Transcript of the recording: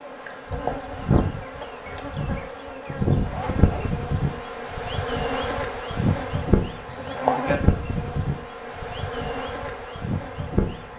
(no speech)